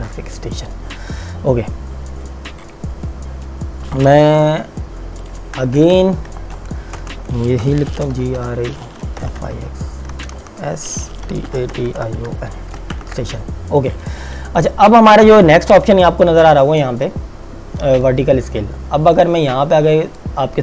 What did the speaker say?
Traffic station. Okay, मैं again यही लिखता हूँ GRAFIXSTATION स्टेशन। ओके, अच्छा अब हमारे जो नेक्स्ट ऑप्शन है आपको नज़र आ रहा होगा यहाँ पे वर्टिकल स्केल। अब अगर मैं यहाँ पे आगे आपके